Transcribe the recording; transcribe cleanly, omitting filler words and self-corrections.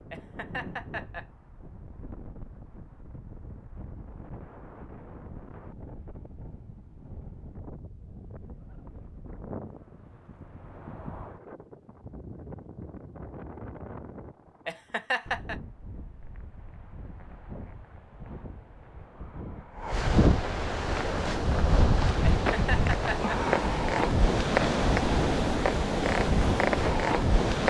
(no speech)